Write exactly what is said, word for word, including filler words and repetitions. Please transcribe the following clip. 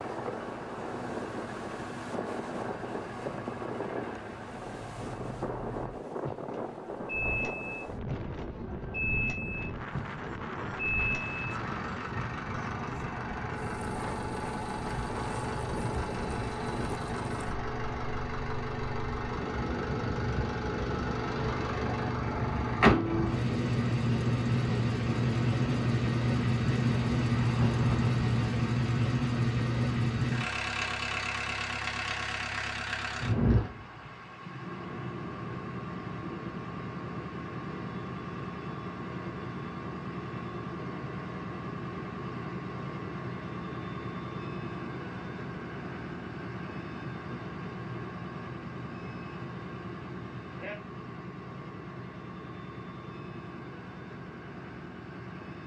(no speech)